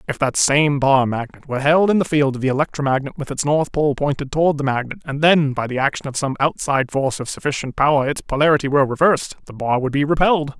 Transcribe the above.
If that same bar magnet were held in the field of the electromagnet with its north pole pointed toward the magnet, and then, by the action of some outside force of sufficient power, its polarity were reversed, the bar would be repelled.